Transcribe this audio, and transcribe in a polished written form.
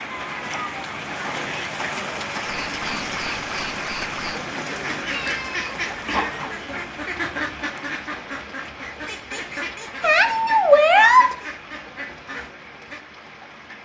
World?